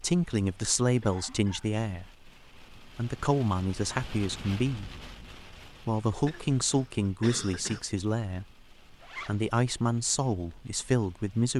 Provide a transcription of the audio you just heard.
Tinkling of the sleigh bells tinge the air, and the coal man is as happy as can be, while the hulking, sulking grizzly seeks his lair, and the Iceman's soul is filled with misery.